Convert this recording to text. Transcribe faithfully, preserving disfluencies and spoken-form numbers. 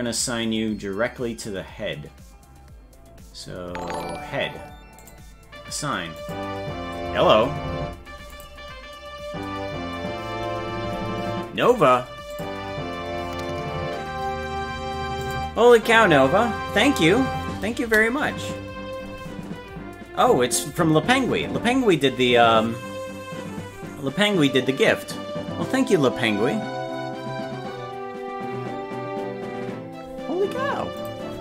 going to assign you directly to the head. So, head. Assign. Hello. Nova. Holy cow, Nova. Thank you. Thank you very much. Oh, it's from Lepengui. Lepengui did the, um... Lepengui did the gift. Well, thank you, Lepengui.